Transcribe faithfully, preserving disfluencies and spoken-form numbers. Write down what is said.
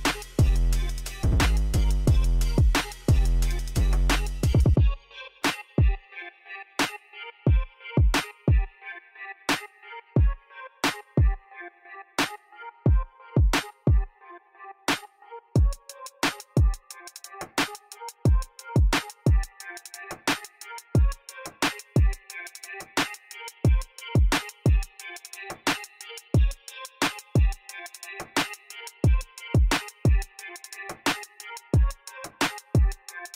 (no speech)